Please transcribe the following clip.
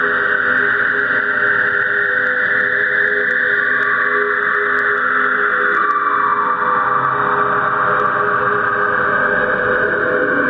(no speech)